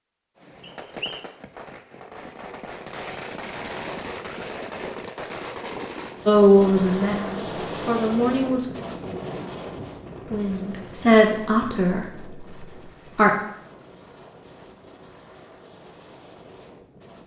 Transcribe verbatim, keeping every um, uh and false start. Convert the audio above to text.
Oh, what was that? For the morning was wind, said Otter. Art.